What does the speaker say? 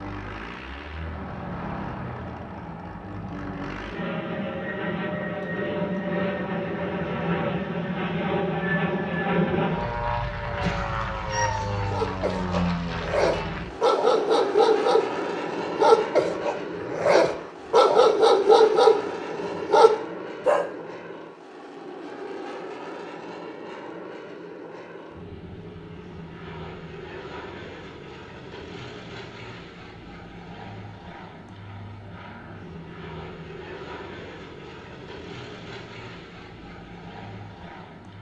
(no speech)